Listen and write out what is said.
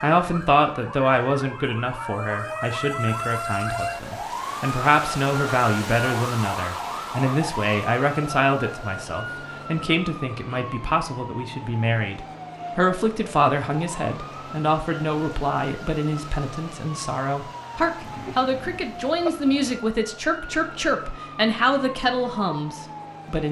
I often thought that though I wasn't good enough for her, I should make her a kind husband, and perhaps know her value better than another, and in this way I reconciled it to myself, and came to think it might be possible that we should be married. Her afflicted father hung his head, and offered no reply, but in his penitence and sorrow. Hark! How the cricket joins the music with its chirp, chirp, chirp, and how the kettle hums.